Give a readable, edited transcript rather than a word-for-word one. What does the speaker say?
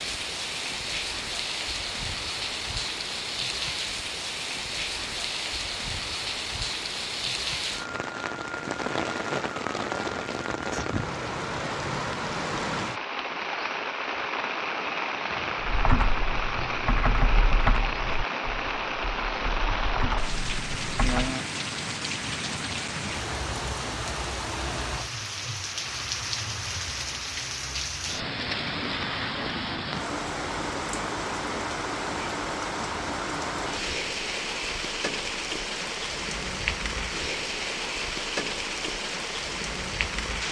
(no speech)